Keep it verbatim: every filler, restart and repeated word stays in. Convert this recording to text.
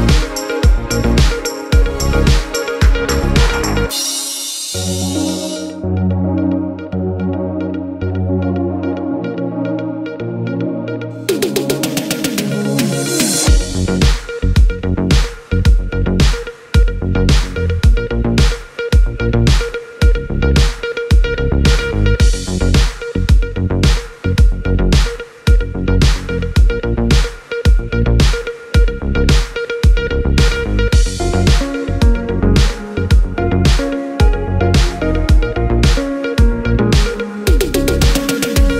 (no speech)